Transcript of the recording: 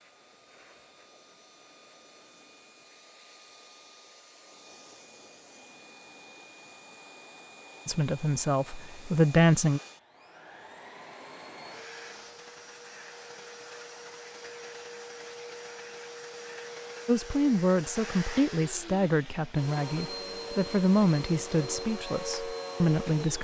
Of himself with a dancing Those plain words so completely staggered Captain Wragge that for the moment he stood speechless, permanently disconcerted.